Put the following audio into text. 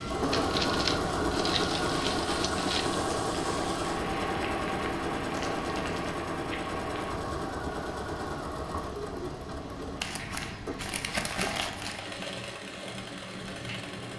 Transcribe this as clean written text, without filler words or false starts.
(no speech)